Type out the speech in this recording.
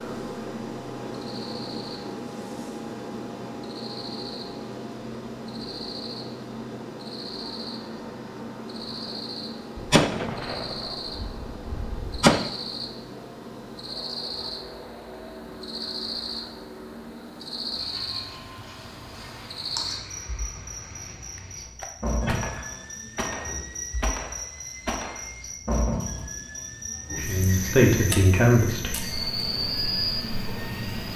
State has been canvassed.